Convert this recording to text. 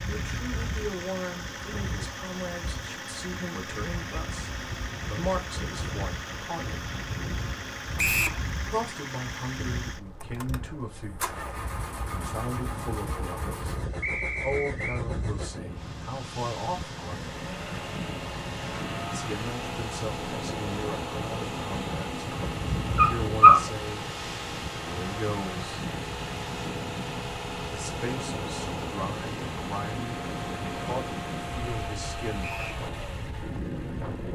Retreat will be a warrant. Any of his comrades should see him returning thus. The marks of his flight upon him. Exhausted by hunger, we came to a fig and found it full of flowers. Oh, God will say, how far off are they? As he imagined himself resting near a crowd of comrades, he hear one say, "There he goes." His face was so dry and grimy, and he thought he could feel his skin.